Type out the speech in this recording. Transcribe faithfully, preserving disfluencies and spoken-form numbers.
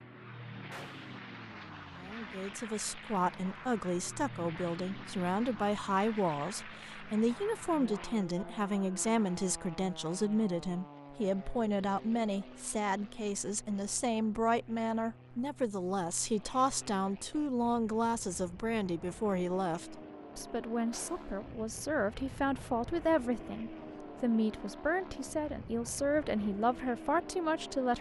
Gates of a squat and ugly stucco building surrounded by high walls, and the uniformed attendant, having examined his credentials, admitted him. He had pointed out many sad cases in the same bright manner. Nevertheless, he tossed down two long glasses of brandy before he left. But when supper was served, he found fault with everything. The meat was burnt, he said, and ill-served, and he loved her far too much to let